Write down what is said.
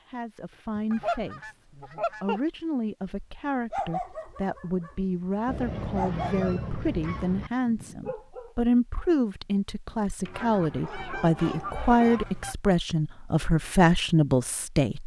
has a fine face, originally of a character that would be rather called very pretty than handsome, but improved into classicality by the acquired expression of her fashionable state.